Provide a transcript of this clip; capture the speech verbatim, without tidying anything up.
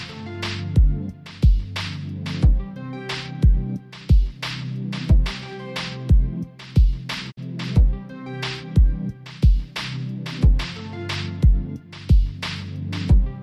(no speech)